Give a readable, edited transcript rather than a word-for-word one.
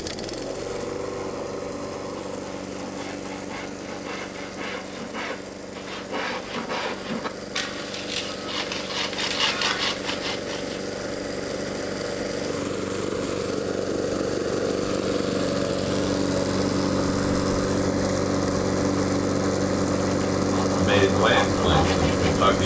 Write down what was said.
Made landslide in Kentucky